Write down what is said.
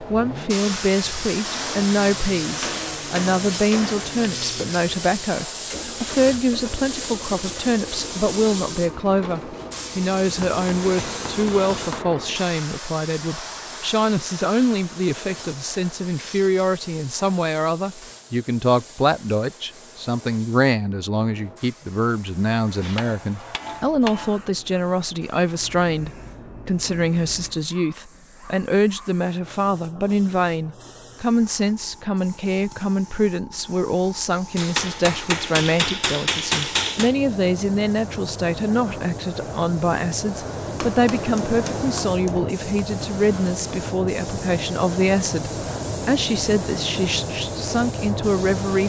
One field bears wheat and no peas, another beans or turnips but no tobacco. A third gives a plentiful crop of turnips but will not bear clover. "He knows her own worth too well for false shame," replied Edward. "Shyness is only the effect of a sense of inferiority in some way or other." "You can talk Plattdeutsch, something grand, as long as you keep the verbs and nouns in American." Eleanor thought this generosity overstrained, considering her sister's youth, and urged the matter farther, but in vain. Common sense, common care, common prudence were all sunk in Mrs. Dashwood's romantic delicacy. Many of these in their natural state are not acted on by acids, but they become perfectly soluble if heated to redness before the application of the acid. As she said this, she sunk into a reverie